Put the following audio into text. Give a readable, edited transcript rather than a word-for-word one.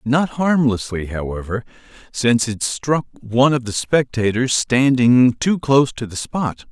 Not harmlessly, however, since it struck one of the spectators standing too close to the spot.